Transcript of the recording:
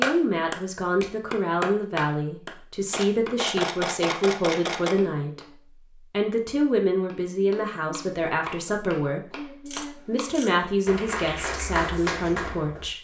Young Matt was gone to the corral in the valley to see that the sheep were safely folded for the night, and the two women were busy in the house with their after supper work. Mr. Matthews and his guest sat on the front porch.